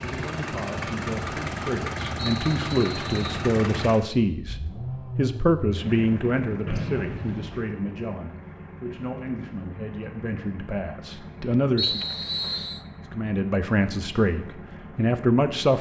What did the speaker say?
On the car he built 3 frigates and 2 sloops to explore the South Seas, his purpose being to enter the Pacific through the Strait of Magellan, which no Englishman had yet ventured to pass. Another sea was commanded by Francis Drake, and after much suffering